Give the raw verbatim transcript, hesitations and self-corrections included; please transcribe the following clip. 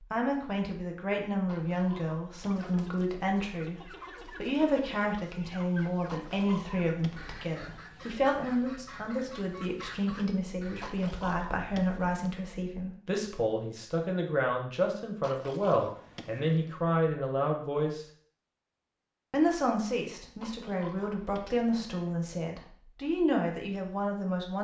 I am acquainted with a great number of young girls, some of them good and true, but you have a character containing more than any three of them put together." He felt and understood the extreme intimacy which would be implied by her not rising to receive him. This pole he stuck in the ground just in front of the well, and then he cried in a loud voice. When the song ceased, Mr. Grey wheeled abruptly on the stool and said, "Do you know that you have one of the most wonderful